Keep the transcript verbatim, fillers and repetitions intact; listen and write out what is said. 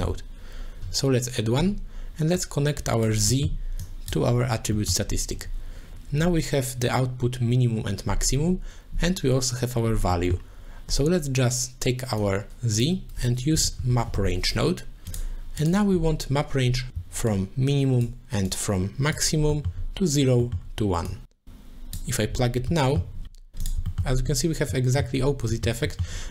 node. So let's add one and let's connect our z to our attribute statistic. Now we have the output minimum and maximum, and we also have our value. So let's just take our z and use map range node. And now we want map range from minimum and from maximum to zero to one. If I plug it now, as you can see, we have exactly opposite effect,